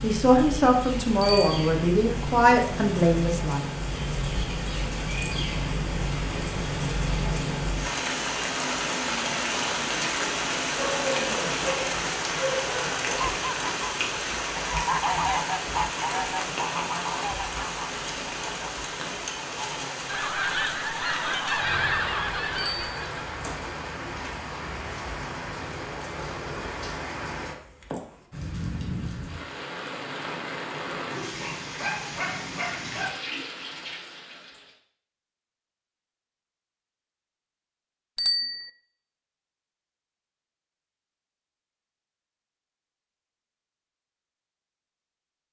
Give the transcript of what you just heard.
He saw himself from tomorrow onward leading a quiet and blameless life.